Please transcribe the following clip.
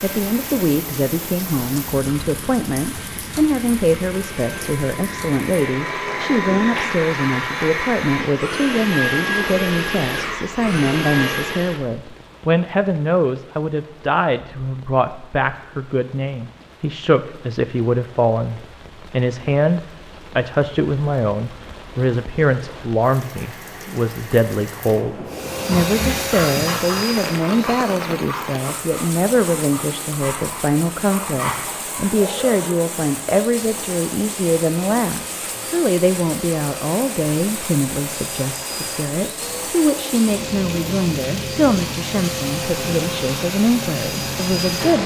At the end of the week, Zebby came home according to appointment, and having paid her respects to her excellent lady, she ran upstairs and entered the apartment where the two young ladies were getting the tasks assigned them by Mrs. Harewood. When heaven knows I would have died to have brought back her good name. He shook as if he would have fallen. In his hand, I touched it with my own, for his appearance alarmed me. It was deadly cold. Never despair, though you have many battles with yourself, yet never relinquish the hope of final conquest, and be assured you will find every victory easier than the last. Surely they won't be out all day, timidly suggests the curate, to which she makes no rejoinder, till Mr. Shenstone puts a little shape of an inquiry. It was a good